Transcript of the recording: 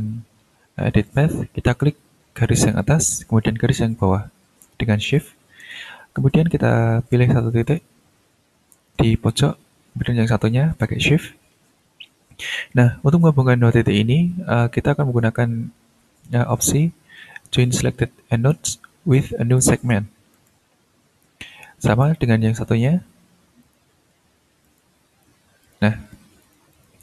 edit path, kita klik garis yang atas, kemudian garis yang bawah dengan shift. Kemudian kita pilih satu titik di pojok, kemudian yang satunya pakai shift. Nah, untuk menggabungkan dua titik ini, kita akan menggunakan opsi join selected endnotes with a new segment. Sama dengan yang satunya. Nah,